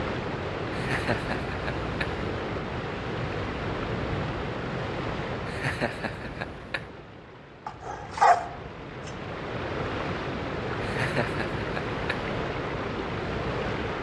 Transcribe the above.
(no speech)